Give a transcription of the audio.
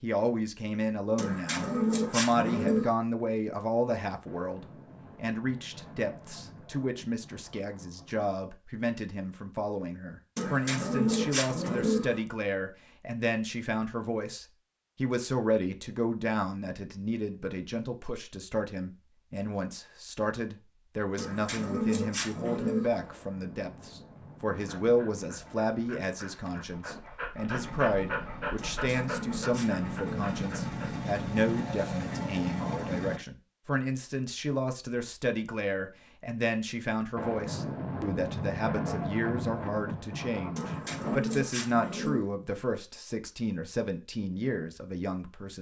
He always came in alone now, for Madi had gone the way of all the half-world, and reached depths to which Mr. Skaggs's job prevented him from following her. For an instant she lost their steady glare, and then she found her voice. He was so ready to go down that it needed but a gentle push to start him, and once started, there was nothing within him to hold him back from the depths, for his will was as flabby as his conscience, and his pride, which stands to some men for conscience, had no definite aim or direction. For an instant she lost their steady glare, and then she found her voice. That the habits of years are hard to change, but this is not true of the first 16 or 17 years of a young person's